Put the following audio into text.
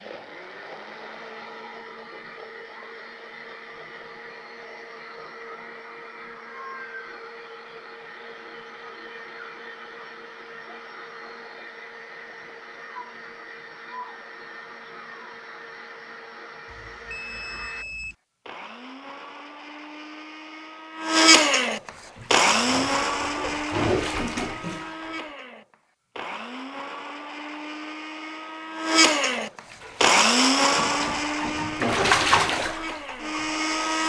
(no speech)